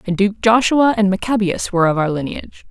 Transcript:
and Duke Joshua and Maccabeus were of our lineage.